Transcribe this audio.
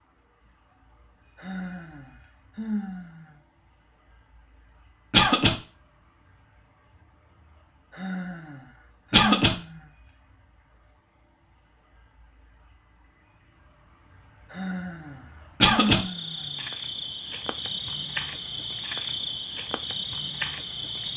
(no speech)